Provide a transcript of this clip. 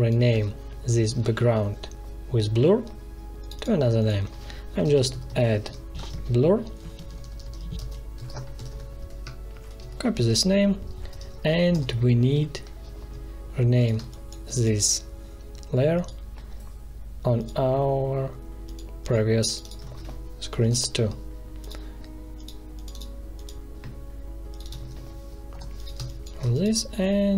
rename this background with blur to another name and just add blur, copy this name, and we need rename this layer on our previous screens too. On this, and